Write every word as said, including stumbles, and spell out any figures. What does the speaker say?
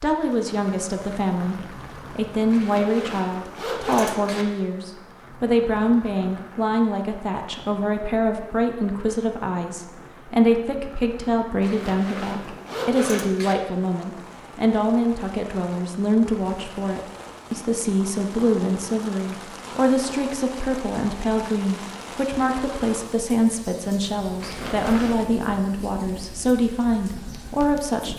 Dolly was youngest of the family, a thin, wiry child, tall for her years, with a brown bang lying like a thatch over a pair of bright, inquisitive eyes, and a thick pigtail braided down her back. It is a delightful moment, and all Nantucket dwellers learn to watch for it. Is the sea so blue and silvery, or the streaks of purple and pale green, which mark the place of the sand spits and shallows that underlie the island waters, so defined, or of such